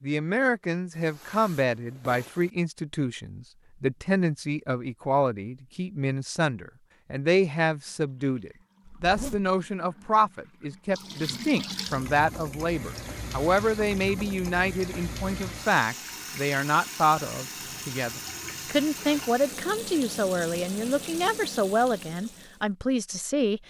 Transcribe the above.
The Americans have combated by free institutions the tendency of equality to keep men asunder, and they have subdued it. Thus the notion of profit is kept distinct from that of labor. However they may be united in point of fact, they are not thought of together. Couldn't think what had come to you so early, and you're looking ever so well again. I'm pleased to see.